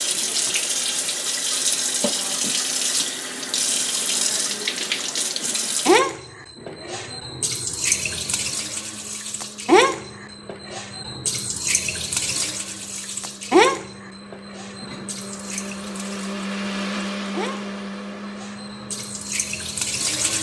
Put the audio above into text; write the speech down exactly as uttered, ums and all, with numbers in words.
(no speech)